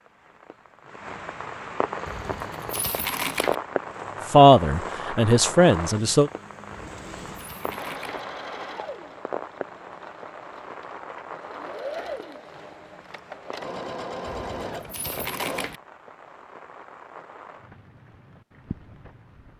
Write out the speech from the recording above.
father and his friends and associates.